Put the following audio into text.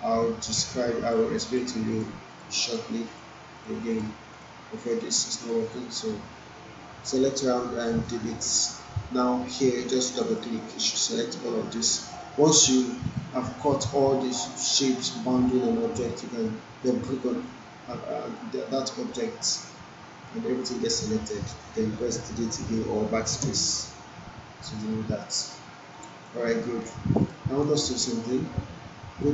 I'll explain to you shortly again. Okay, this is not working, so select round and delete. Now here, just double click, you should select all of this. Once you have cut all these shapes, bounding an object, you can then click on that object and everything gets selected. Then press delete again or backspace to remove that. Alright, good. I want us to do something.